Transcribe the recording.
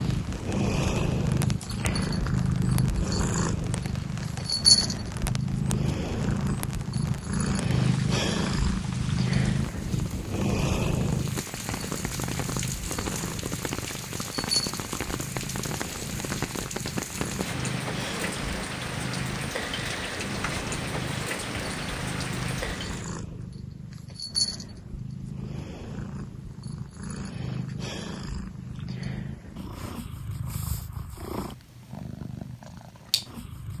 (no speech)